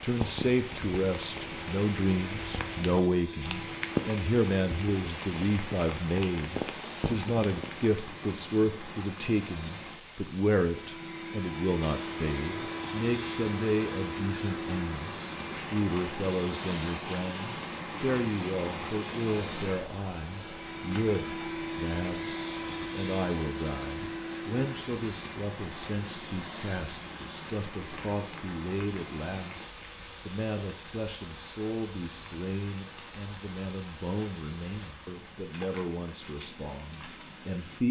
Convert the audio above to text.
Turn safe to rest, no dreams, no waking. And here, man, here's the wreath I've made. 'Tis not a gift that's worth for the taking, but wear it, and it will not fade. Make some day a decent end, shrewder fellows than your friend. Fare you well, for ill fare I. Live, lads, and I will die. When shall this slough of sense be cast, this dust of thoughts be laid at last? The man of flesh and soul be slain, and the man of bone remain, that never once responds, and